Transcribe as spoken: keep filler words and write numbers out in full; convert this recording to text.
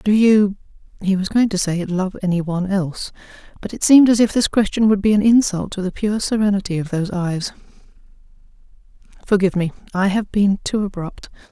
Do you, he was going to say, love anyone else, but it seemed as if this question would be an insult to the pure serenity of those eyes. Forgive me, I have been too abrupt.